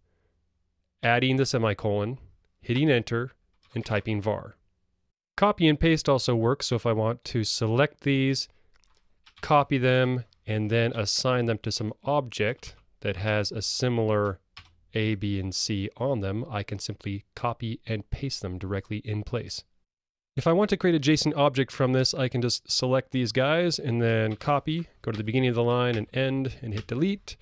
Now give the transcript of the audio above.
adding the semicolon, hitting enter, and typing var. Copy and paste also works, so if I want to select these, copy them, and then assign them to some object that has a similar A, B, and C on them, I can simply copy and paste them directly in place. If I want to create a JSON object from this, I can just select these guys and then copy, go to the beginning of the line and end, and hit delete.